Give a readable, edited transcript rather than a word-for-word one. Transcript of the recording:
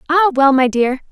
Ah, well, my dear,